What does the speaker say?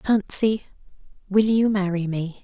Pansy, will you marry me?